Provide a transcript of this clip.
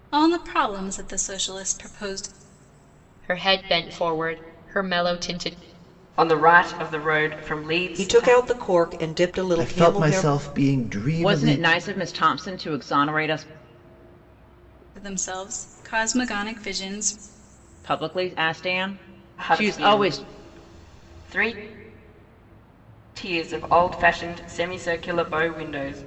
on the problems that the Socialists proposed. Her head bent forward, her mellow tinted on the right of the road from Leeds. He took out the cork and dipped a little camel hair. I felt myself being dreamily... Wasn't it nice of Miss Thompson to exonerate us? For themselves, cosmogonic visions. Publicly, asked Anne. She's always... 3 tiers of old-fashioned semicircular bow windows.